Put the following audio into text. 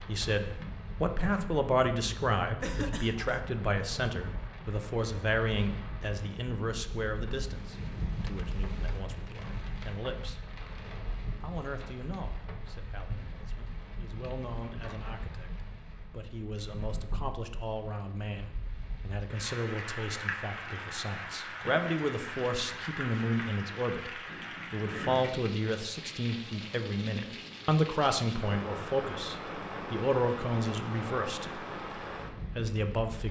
He said, "What path will a body describe if it be attracted by a center with a force varying as the inverse square of the distance?" To which Newton at once replied, "An ellipse." "How on earth do you know?" said Allen Boltzmann. He is well known as an architect, but he was a most accomplished all-round man and had a considerable taste and faculty for science. Gravity were the force keeping the moon in its orbit. It would fall toward the earth 16 feet every minute. On the crossing point or focus, the order of cones is reversed, as the above figure